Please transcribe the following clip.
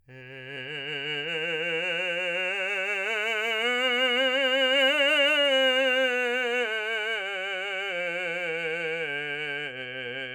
(no speech)